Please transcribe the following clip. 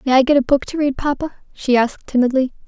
"May I get a book to read, Papa?" she asked timidly.